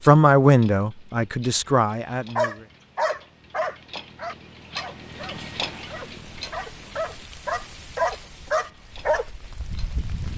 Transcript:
From my window, I could descry at no risk.